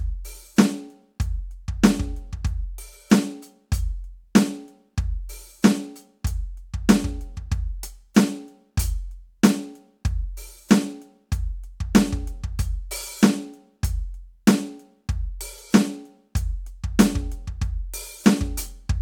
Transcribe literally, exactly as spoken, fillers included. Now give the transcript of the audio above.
(no speech)